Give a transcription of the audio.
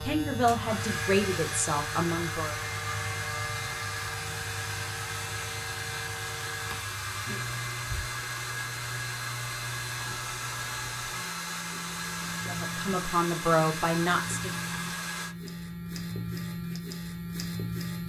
Kangarville had degraded itself among birds. Come upon the burrow by not sticking.